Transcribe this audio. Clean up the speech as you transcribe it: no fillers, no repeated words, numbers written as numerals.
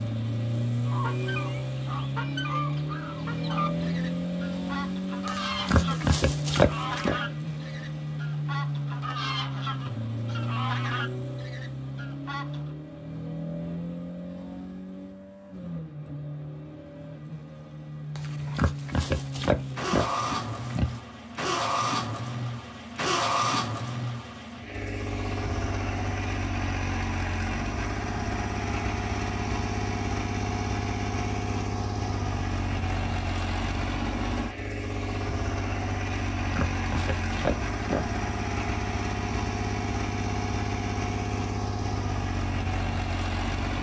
(no speech)